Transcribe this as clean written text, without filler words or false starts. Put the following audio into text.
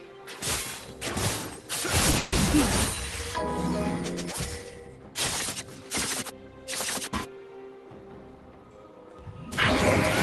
(no speech)